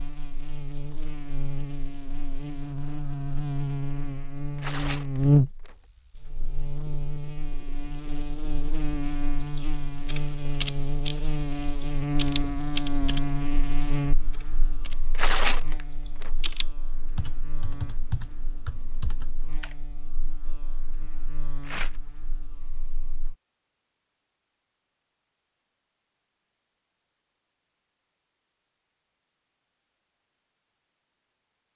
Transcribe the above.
(no speech)